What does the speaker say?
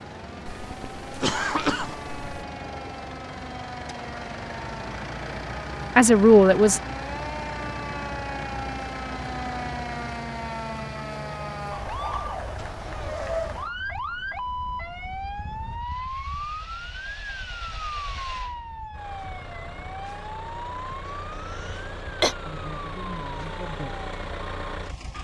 As a rule, it was...